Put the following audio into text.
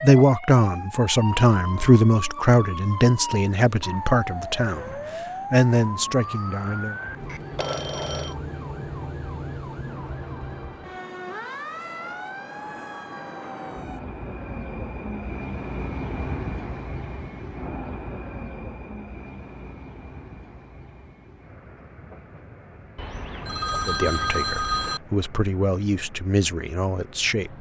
They walked on for some time through the most crowded and densely inhabited part of the town, and then striking down the Undertaker, who was pretty well used to misery in all its shapes.